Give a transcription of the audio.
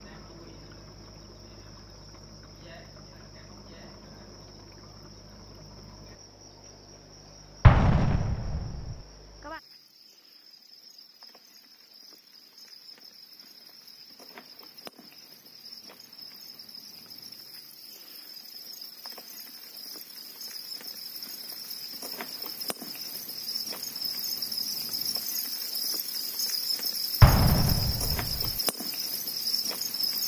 (no speech)